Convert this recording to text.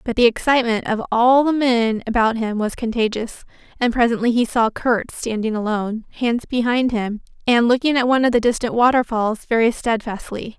But the excitement of all the men about him was contagious, and presently he saw Kurt standing alone, hands behind him, and looking at one of the distant waterfalls very steadfastly.